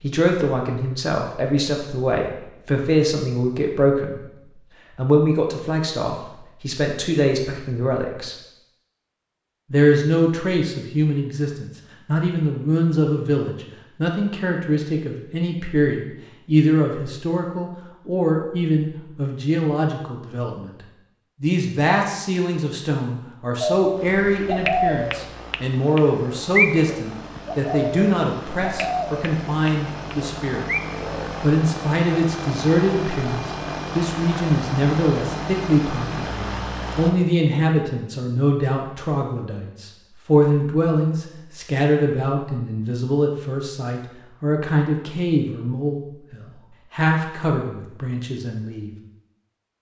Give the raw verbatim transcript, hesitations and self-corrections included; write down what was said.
He drove the wagon himself every step of the way, for fear something would get broken, and when we got to Flagstaff, he spent two days packing the relics. There is no trace of human existence, not even the ruins of a village, nothing characteristic of any period, either of historical or even of geological development. These vast ceilings of stone are so airy in appearance, and moreover so distant, that they do not oppress or confine the spirit. But in spite of its deserted appearance, this region is nevertheless thickly populated. Only the inhabitants are no doubt troglodytes, for their dwellings, scattered about and invisible at first sight, are a kind of cave or molehill, half covered with branches and leaves.